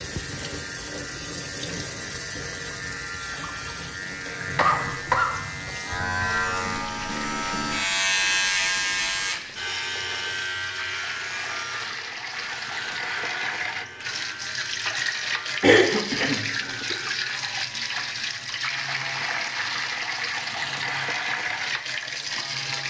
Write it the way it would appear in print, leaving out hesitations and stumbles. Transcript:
(no speech)